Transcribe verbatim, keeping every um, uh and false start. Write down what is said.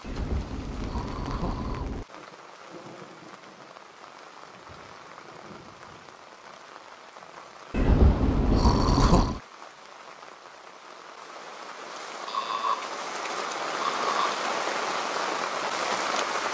(no speech)